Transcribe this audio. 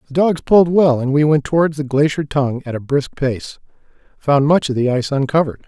The dogs pulled well, and we went towards the glacier tongue at a brisk pace. Found much of the ice uncovered.